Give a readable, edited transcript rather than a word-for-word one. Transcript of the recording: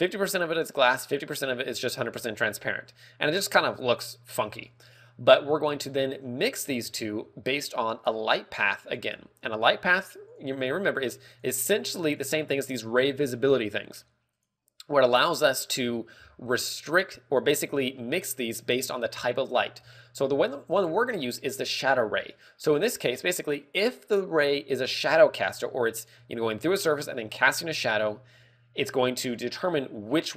50% of it is glass, 50% of it is just 100% transparent. And it just kind of looks funky. But we're going to then mix these two based on a light path again. And a light path, you may remember, is essentially the same thing as these ray visibility things, where it allows us to restrict or basically mix these based on the type of light. So the one we're going to use is the shadow ray. So in this case, basically, if the ray is a shadow caster, or it's going through a surface and then casting a shadow, it's going to determine which